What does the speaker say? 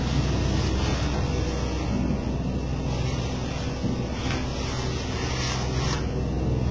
(no speech)